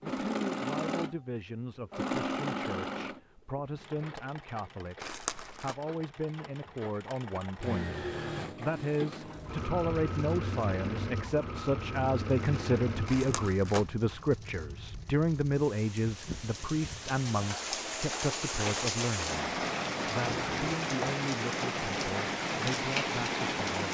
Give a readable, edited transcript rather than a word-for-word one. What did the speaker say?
Rival divisions of the Christian Church, Protestant and Catholic, have always been in accord on one point. That is, to tolerate no science except such as they considered to be agreeable to the Scriptures. During the Middle Ages, the priests and monks kept up the course of learning. That, being the only liquid people, they brought back the